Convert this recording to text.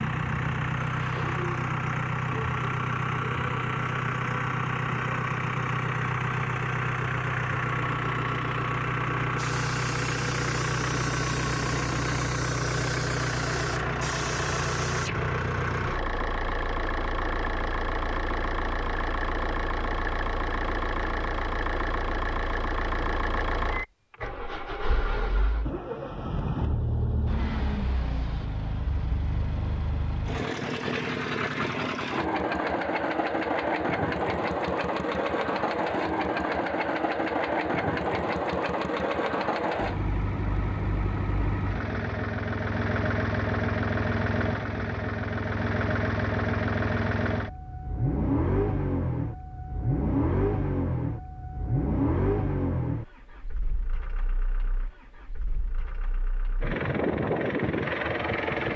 (no speech)